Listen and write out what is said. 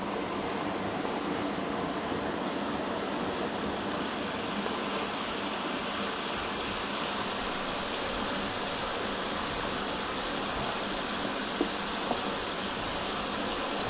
(no speech)